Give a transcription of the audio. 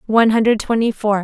124.